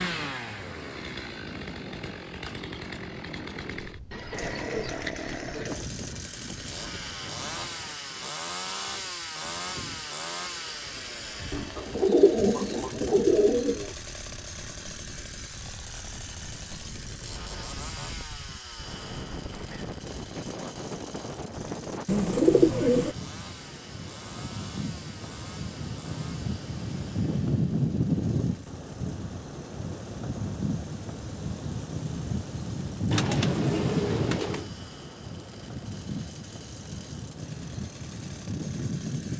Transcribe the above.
(no speech)